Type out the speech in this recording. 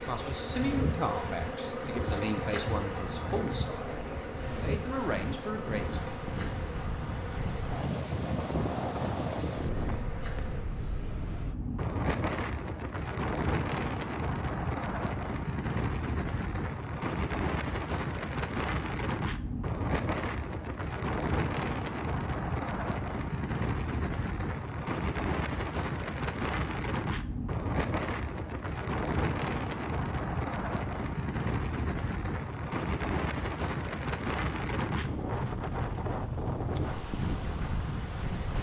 Past a Simeon Carfax to give the lean-faced one his full style, and laid them arrange for a great day.